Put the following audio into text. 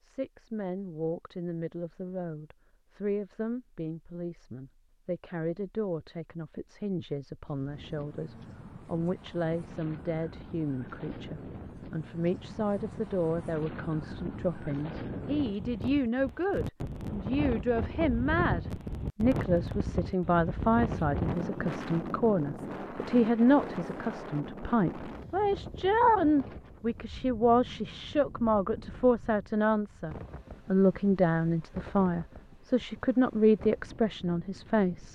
6 men walked in the middle of the road, 3 of them being policemen. They carried a door taken off its hinges upon their shoulders, on which lay some dead human creature, and from each side of the door there were constant droppings. "He did you no good, and you drove him mad." Nicholas was sitting by the fireside in his accustomed corner, but he had not his accustomed pipe. "Where's John?" Weak as she was, she shook Margaret to force out an answer, and looking down into the fire, so she could not read the expression on his face.